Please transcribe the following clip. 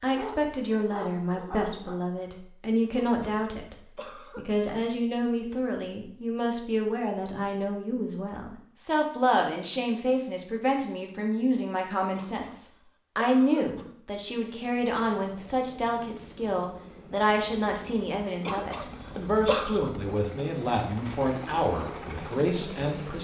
I expected your letter, my best beloved, and you cannot doubt it, because as you know me thoroughly, you must be aware that I know you as well. Self-love and shamefacedness prevented me from using my common sense. I knew that she would carry it on with such delicate skill that I should not see any evidence of it. Converse fluently with me in Latin for an hour with grace and precision.